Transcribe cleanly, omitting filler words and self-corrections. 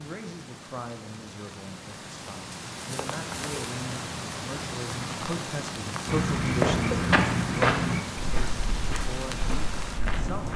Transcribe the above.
raises the cry of the miserable and helpless child. In a naturally arranged commercialism, protesting social conditions,